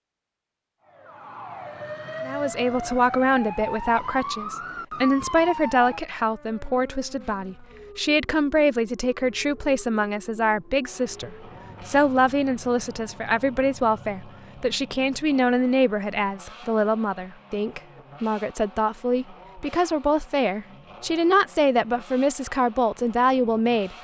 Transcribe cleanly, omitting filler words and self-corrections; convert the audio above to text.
Now was able to walk around a bit without crutches, and in spite of her delicate health and poor twisted body, she had come bravely to take her true place among us as our "big sister," so loving and solicitous for everybody's welfare that she came to be known in the neighborhood as the Little Mother. "Think," Margaret said thoughtfully, "because we're both fair." She did not say that but for Mrs. Carr-Boldt, invaluable maid,